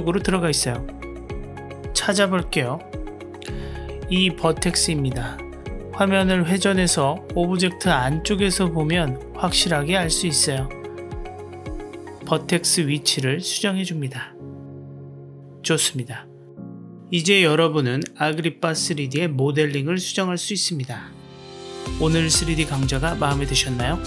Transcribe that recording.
쪽으로 들어가 있어요. 찾아볼게요. 이 버텍스입니다. 화면을 회전해서 오브젝트 안쪽에서 보면 확실하게 알 수 있어요. 버텍스 위치를 수정해 줍니다. 좋습니다. 이제 여러분은 아그리파 3D의 모델링을 수정할 수 있습니다. 오늘 3D 강좌가 마음에 드셨나요?